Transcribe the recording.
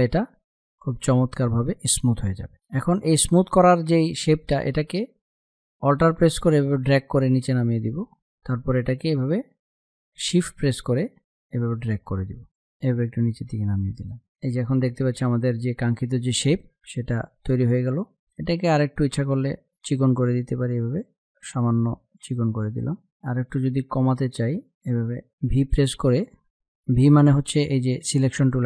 এটা খুব চমৎকারভাবে স্মুথ হয়ে যাবে। এখন এই স্মুথ করার যেই শেপটা, এটাকে অল্টার প্রেস করে এভাবে ড্র্যাগ করে নিচে নামিয়ে দিব। তারপর এটাকে এভাবে শিফট প্রেস করে এভাবে ড্র্যাগ করে দিব, এভাবে একটু নিচের দিকে নামিয়ে দিলাম। এই যে এখন দেখতে পাচ্ছি আমাদের যে কাঙ্ক্ষিত যে শেপ সেটা তৈরি হয়ে গেল। এটাকে আরেকটু ইচ্ছা করলে চিকন করে দিতে পারি, এভাবে সামান্য চিকন করে দিলাম। আর একটু যদি কমাতে চাই, এভাবে ভি প্রেস করে, ভি মানে হচ্ছে এই যে সিলেকশন টুল,